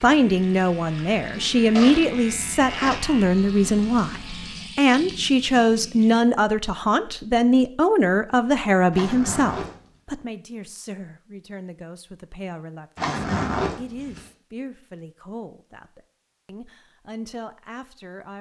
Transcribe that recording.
Finding no one there, she immediately set out to learn the reason why. And she chose none other to haunt than the owner of the Harrowby himself. "But my dear sir," returned the ghost with a pale reluctance, "it is fearfully cold out there until after I